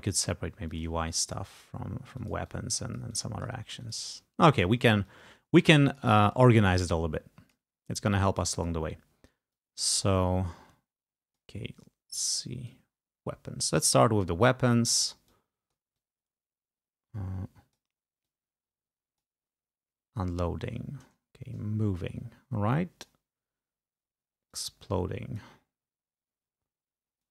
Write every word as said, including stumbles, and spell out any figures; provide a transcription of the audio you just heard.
We could separate maybe U I stuff from from weapons and, and some other actions. Okay, we can we can uh, organize it a little bit. It's going to help us along the way. So, okay, let's see. Weapons. Let's start with the weapons. Uh, unloading. Okay, moving. All right. Exploding.